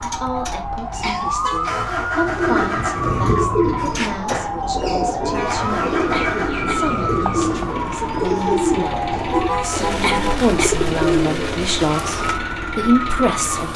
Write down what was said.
All epochs in history confines the vast epic mass which constitutes humanity. Some of these stories are plain and small, some have a poison around them, fish logs, the impress of